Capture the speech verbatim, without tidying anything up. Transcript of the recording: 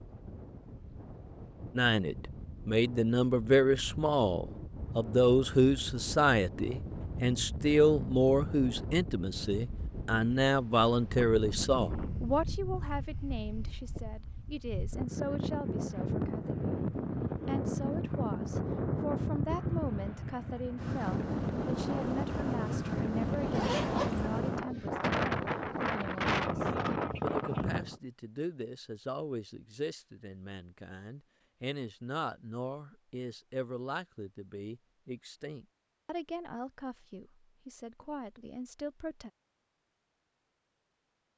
nine. It made the number very small of those whose society, and still more whose intimacy, I now voluntarily sought. "What you will have it named," she said, "it is, and so it shall be so for Catherine." And so it was, for from that moment Catherine felt that she had met her master, and never again should her naughty tempers depend for being at rest. For the capacity to do this has always existed in mankind, and is not, nor is ever likely to be, extinct. "But again I'll cuff you," he said quietly, and still protesting.